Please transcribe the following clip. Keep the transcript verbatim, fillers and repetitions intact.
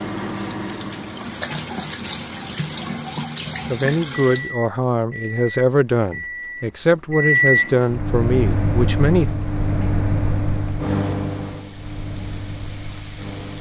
of any good or harm it has ever done, except what it has done for me, which many